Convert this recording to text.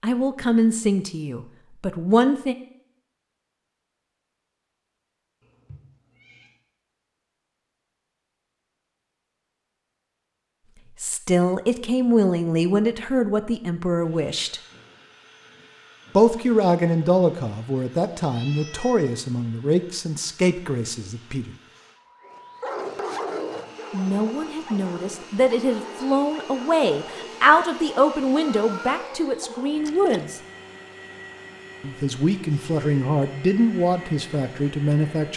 I will come and sing to you, but one thing. Still, it came willingly when it heard what the emperor wished. Both Kuragin and Dolokhov were at that time notorious among the rakes and scapegraces of Peter. No one had noticed that it had flown away out of the open window back to its green woods. His weak and fluttering heart didn't want his factory to manufacture